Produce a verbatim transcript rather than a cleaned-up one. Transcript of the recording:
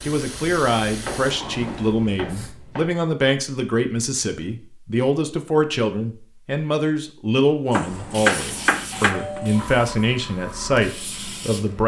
He was a clear-eyed, fresh-cheeked little maiden, living on the banks of the great Mississippi, the oldest of four children, and mother's little woman always, for in fascination at sight of the bright